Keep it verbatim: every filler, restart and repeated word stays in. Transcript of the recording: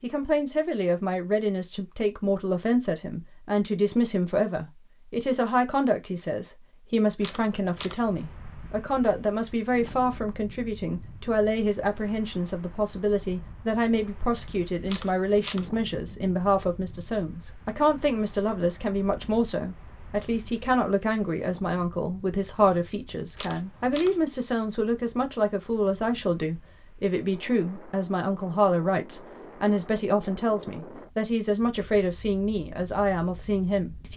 He complains heavily of my readiness to take mortal offence at him, and to dismiss him forever. It is a high conduct, he says. He must be frank enough to tell me. A conduct that must be very far from contributing to allay his apprehensions of the possibility that I may be prosecuted into my relations' measures in behalf of Mister Solmes. I can't think Mister Lovelace can be much more so. At least he cannot look angry as my uncle, with his harder features, can. I believe Mister Solmes will look as much like a fool as I shall do, if it be true, as my uncle Harlowe writes, and as Betty often tells me, that he is as much afraid of seeing me as I am of seeing him.